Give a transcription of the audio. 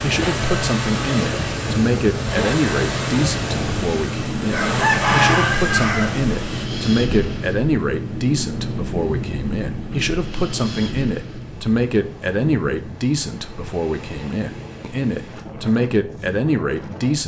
He should have put something in it to make it, at any rate, decent before we came in. He should have put something in it to make it, at any rate, decent before we came in. He should have put something in it to make it, at any rate, decent before we came in. In it to make it, at any rate, decent.